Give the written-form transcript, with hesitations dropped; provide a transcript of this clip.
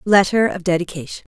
Letter of Dedication.